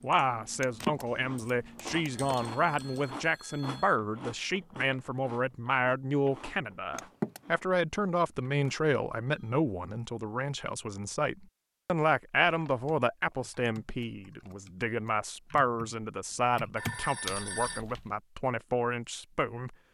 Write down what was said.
"Why," says Uncle Emsley, "she's gone riding with Jackson Bird, the sheep man from over at Mired Mule, Canada." After I had turned off the main trail, I met no one until the ranch house was in sight. Like Adam before the apple stampede, was digging my spurs into the side of the counter and working with my 24-inch spoon.